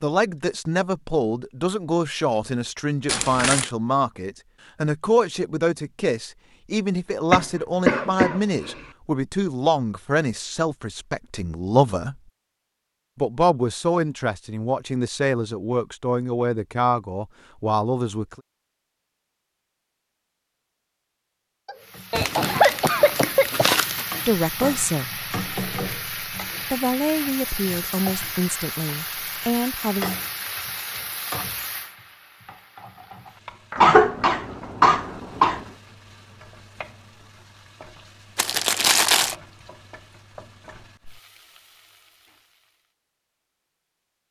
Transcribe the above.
The leg that's never pulled doesn't go short in a stringent financial market, and a courtship without a kiss, even if it lasted only 5 minutes, would be too long for any self-respecting lover. But Bob was so interested in watching the sailors at work stowing away the cargo while others were The Recloser. The valet reappeared almost instantly, and having